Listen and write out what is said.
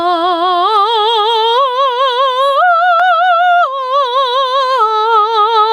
(no speech)